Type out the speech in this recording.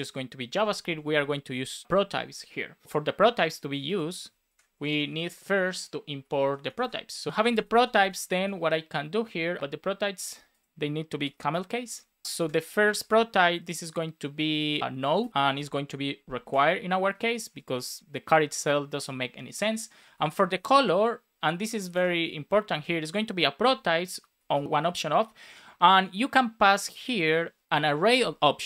is going to be JavaScript. We are going to use prototypes here. For the prototypes to be used, we need first to import the prototypes. So having the prototypes, then what I can do here, but the prototypes, they need to be camel case. So the first prototype, this is going to be a node and it's going to be required in our case because the car itself doesn't make any sense. And for the color, and this is very important here, it's going to be a prototypes on one option of, and you can pass here an array of options.